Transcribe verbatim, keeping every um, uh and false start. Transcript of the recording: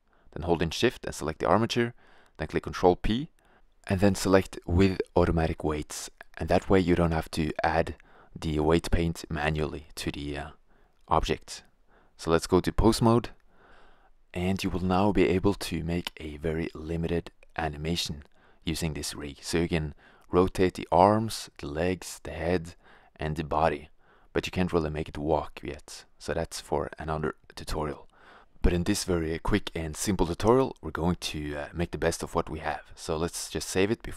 Then hold in Shift and select the armature, then click Control P, and then select with automatic weights. And that way you don't have to add the weight paint manually to the uh, object. So let's go to pose mode, and you will now be able to make a very limited animation using this rig. So you can rotate the arms, the legs, the head, and the body, but you can't really make it walk yet. So that's for another tutorial. But in this very quick and simple tutorial, we're going to uh, make the best of what we have. So let's just save it before